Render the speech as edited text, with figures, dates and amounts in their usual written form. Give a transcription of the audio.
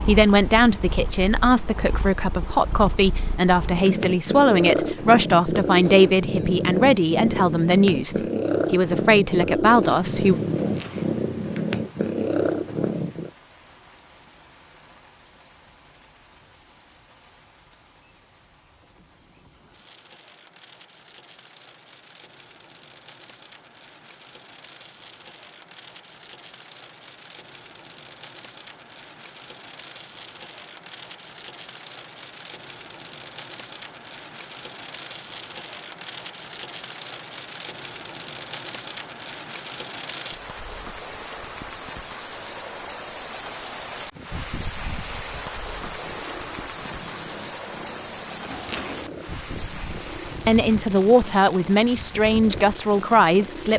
He then went down to the kitchen, asked the cook for a cup of hot coffee, and after hastily swallowing it, rushed off to find David, Hippy and Reddy and tell them the news. He was afraid to look at Baldos, who into the water with many strange guttural cries, slipped